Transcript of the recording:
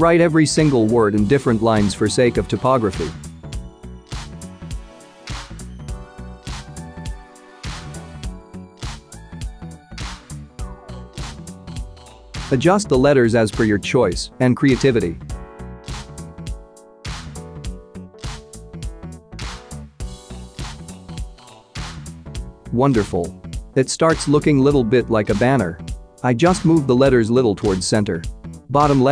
Write every single word in different lines for sake of typography. Adjust the letters as per your choice and creativity. Wonderful. It starts looking little bit like a banner. I just moved the letters little towards center. Bottom left.